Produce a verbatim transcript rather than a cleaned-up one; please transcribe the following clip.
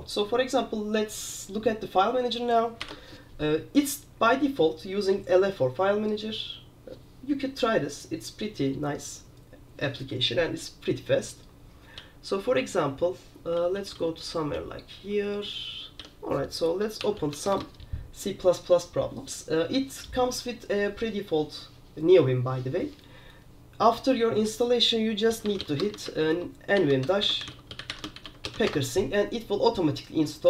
So for example, let's look at the file manager now. Uh, it's by default using L F four file manager. You could try this. It's pretty nice application and it's pretty fast. So for example, uh, let's go to somewhere like here. Alright, so let's open some C plus plus problems. Uh, it comes with a pre-default NeoVim, by the way. After your installation, you just need to hit an nvim dash packersync and it will automatically install